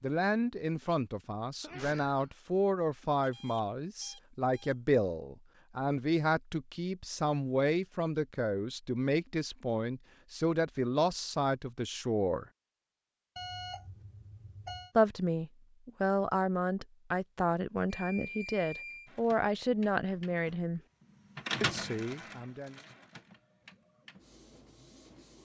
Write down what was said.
The land in front of us ran out 4 or 5 miles, like a bill, and we had to keep some way from the coast to make this point, so that we lost sight of the shore. Loved me. Well, Armand, I thought at one time that he did, or I should not have married him. Let's see, and then...